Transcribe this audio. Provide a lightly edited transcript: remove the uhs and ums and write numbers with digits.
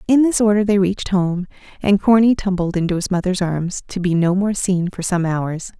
In this order they reached home, and Corny tumbled into his mother's arms to be no more seen for some hours.